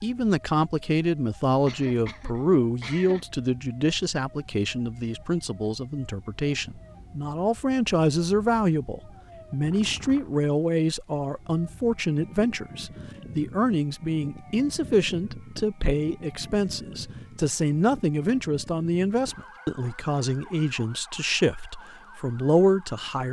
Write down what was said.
Even the complicated mythology of Peru yields to the judicious application of these principles of interpretation. Not all franchises are valuable. Many street railways are unfortunate ventures, the earnings being insufficient to pay expenses, to say nothing of interest on the investment, causing agents to shift from lower to higher